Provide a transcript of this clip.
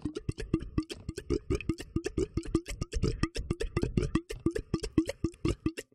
(no speech)